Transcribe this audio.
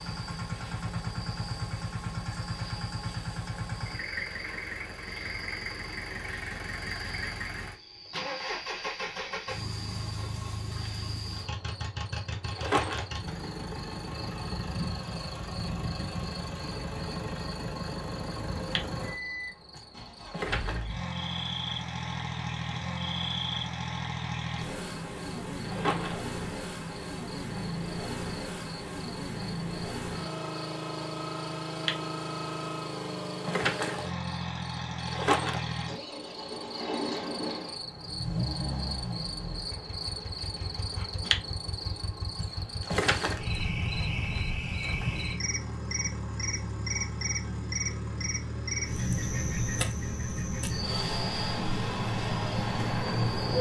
(no speech)